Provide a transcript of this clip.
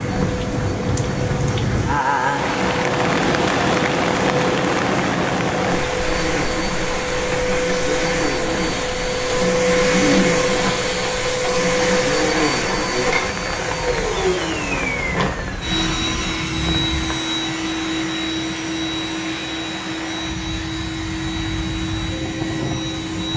(no speech)